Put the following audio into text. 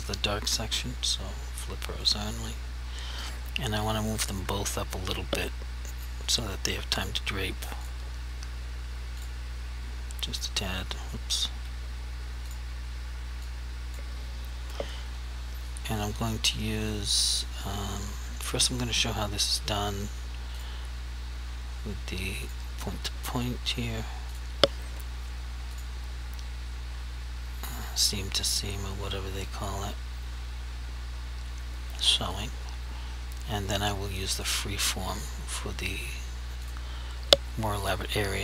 the dark section, so flip horizontally. And I want to move them both up a little bit so that they have time to drape. Just a tad. Oops. And I'm going to use, first I'm going to show how this is done with the point-to-point here, seam-to-seam or whatever they call it, sewing. And then I will use the freeform for the more elaborate area.